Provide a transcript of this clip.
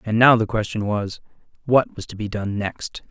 And now the question was, what was to be done next?